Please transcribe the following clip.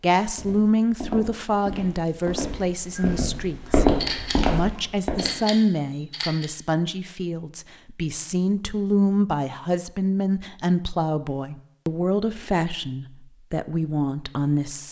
gas looming through the fog in divers places in the streets, much as the sun may, from the spongy fields, be seen to loom by husbandman and ploughboy. The world of fashion that we want on this